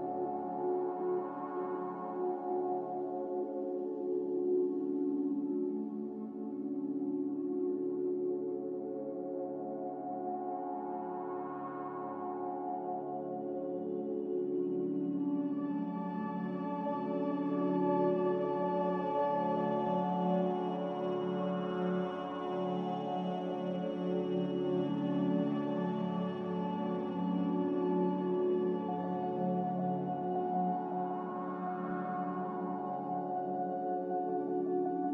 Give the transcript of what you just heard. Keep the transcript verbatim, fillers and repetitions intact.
(no speech)